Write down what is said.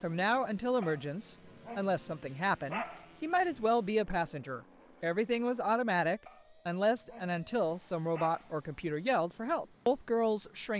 From now until emergence, unless something happened, he might as well be a passenger. Everything was automatic, unless and until some robot or computer yelled for help. Both girls shrank